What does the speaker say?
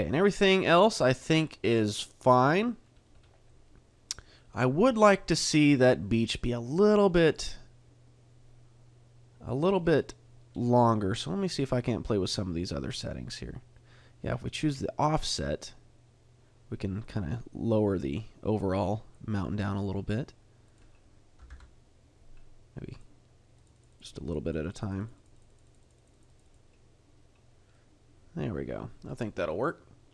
And everything else I think is fine. I would like to see that beach be a little bit longer. So let me see if I can't play with some of these other settings here. Yeah, if we choose the offset, we can kind of lower the overall mountain down a little bit. Maybe just a little bit at a time. There we go. I think that'll work.